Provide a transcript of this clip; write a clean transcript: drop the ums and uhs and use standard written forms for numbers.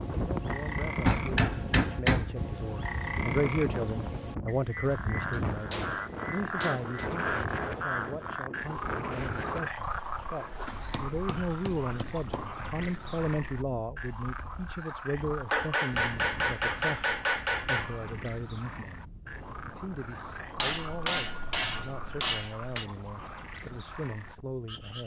Take one warm breath out here. Command checked his aura. He's right here, children. I want to correct a mistake in writing. Many societies compromise to decide what shall constitute one possession, but where there is no rule on the subject, common parliamentary law would make each of its regular or special meetings separate sessions, as they are regarded in this manner. It seemed to be fighting all right. It was not circling around anymore, but was swimming slowly ahead.